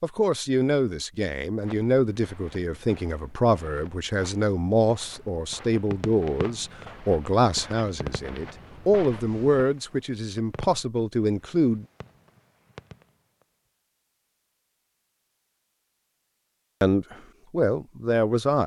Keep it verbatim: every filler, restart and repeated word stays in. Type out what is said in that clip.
Of course, you know this game, and you know the difficulty of thinking of a proverb which has no moss or stable doors or glass houses in it, all of them words which it is impossible to include and, well, there was I.